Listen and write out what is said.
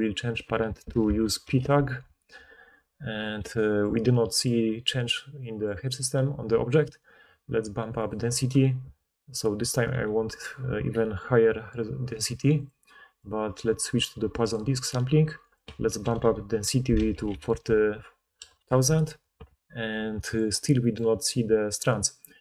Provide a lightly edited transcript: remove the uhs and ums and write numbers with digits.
We'll change parent to use ptag, and we do not see change in the head system on the object. Let's bump up density. So this time I want even higher density, but let's switch to the Poisson disk sampling. Let's bump up density to 40,000, and still we do not see the strands.